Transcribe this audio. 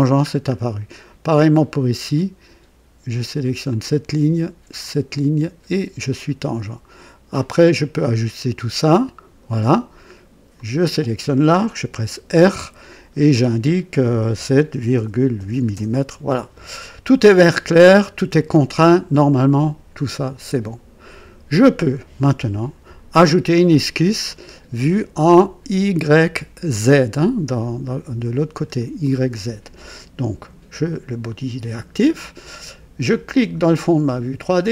Tangence est apparue. Pareillement pour ici, je sélectionne cette ligne et je suis tangent. Après, je peux ajuster tout ça. Voilà. Je sélectionne l'arc, je presse R et j'indique 7,8 mm. Voilà. Tout est vert clair, tout est contraint. Normalement, tout ça, c'est bon. Je peux maintenant ajouter une esquisse vue en YZ, hein, de l'autre côté, YZ. Donc, le body il est actif. Je clique dans le fond de ma vue 3D.